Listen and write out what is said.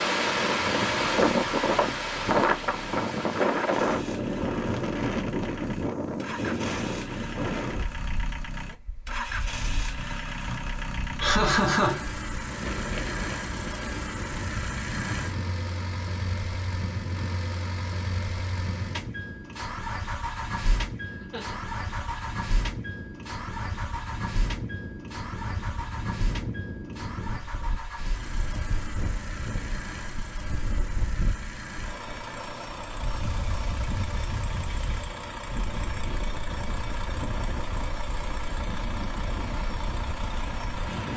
(no speech)